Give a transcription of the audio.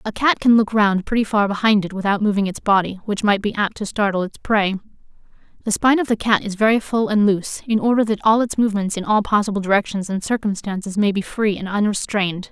A cat can look round pretty far behind it without moving its body, which might be apt to startle its prey. The spine of the cat is very full and loose, in order that all its movements in all possible directions and circumstances may be free and unrestrained.